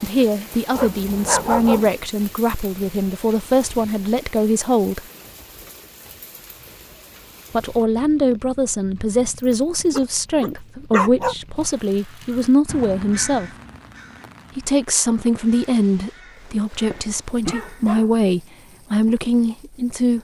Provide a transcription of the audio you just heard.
Here the other demon sprang erect and grappled with him before the first one had let go his hold. But Orlando Brotherson possessed resources of strength of which, possibly, he was not aware himself. He takes something from the end. The object is pointing my way. I am looking into